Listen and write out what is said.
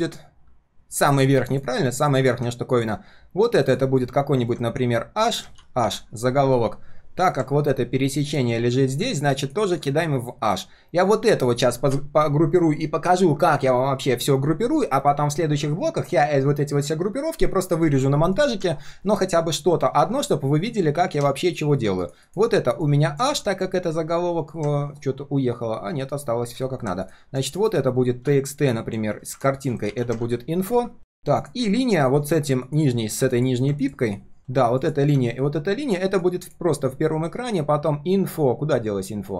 самый верхний, правильно? Самая верхняя штуковина. Вот это будет какой-нибудь, например, H, заголовок. Так как вот это пересечение лежит здесь, значит тоже кидаем в H. Я вот это вот сейчас погруппирую и покажу, как я вообще все группирую, а потом в следующих блоках я вот эти вот все группировки просто вырежу на монтажике, но хотя бы что-то одно, чтобы вы видели, как я вообще чего делаю. Вот это у меня H, так как это заголовок, что-то уехало, а нет, осталось все как надо. Значит, вот это будет TXT, например, с картинкой, это будет info. Так, и линия вот с этой нижней пипкой. Да, вот эта линия и вот эта линия, это будет просто в первом экране, потом info. Куда делась info?